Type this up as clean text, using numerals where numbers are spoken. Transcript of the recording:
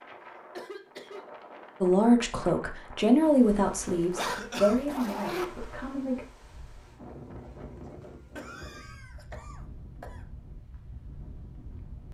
The large cloak, generally without sleeves, very light, but commonly...